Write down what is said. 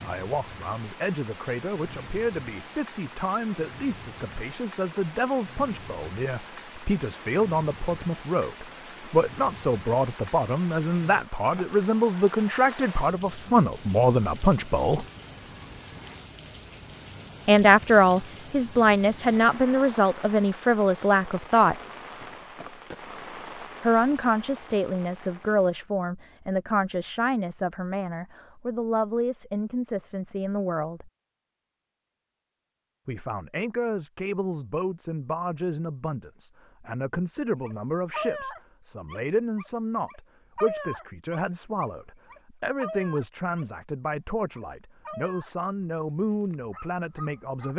I walked round the edge of the crater, which appeared to be 50 times at least as capacious as the Devil's Punch Bowl near Petersfield on the Portsmouth road, but not so broad at the bottom, as in that part it resembles the contracted part of a funnel more than a punch bowl. And after all, his blindness had not been the result of any frivolous lack of thought. Her unconscious stateliness of girlish form and the conscious shyness of her manner were the loveliest inconsistency in the world. We found anchors, cables, boats, and barges in abundance, and a considerable number of ships, some laden and some not, which this creature had swallowed. Everything was transacted by torchlight. No sun, no moon, no planet to make observations.